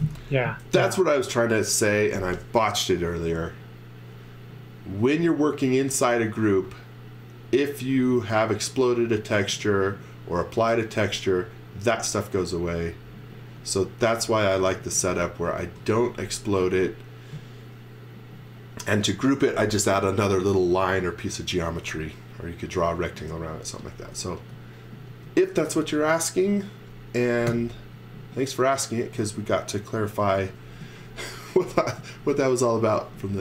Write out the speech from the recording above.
Yeah. That's what I was trying to say, and I botched it earlier. When you're working inside a group, if you have exploded a texture or applied a texture, that stuff goes away. So that's why I like the setup where I don't explode it. And to group it, I just add another little line or piece of geometry, or you could draw a rectangle around it, something like that. So if that's what you're asking, and thanks for asking it, because we got to clarify what that was all about from the